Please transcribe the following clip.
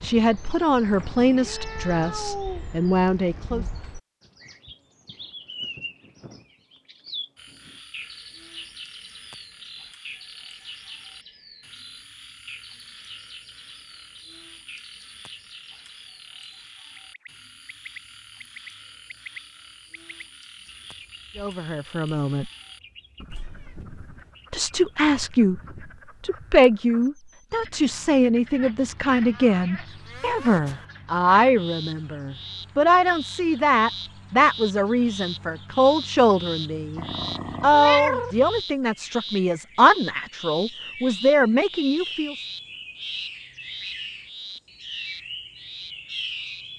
She had put on her plainest dress and wound a close... over her for a moment, just to ask you, to beg you, not to say anything of this kind again, ever. I remember, but I don't see that. That was a reason for cold shouldering me. Oh, the only thing that struck me as unnatural was their making you feel...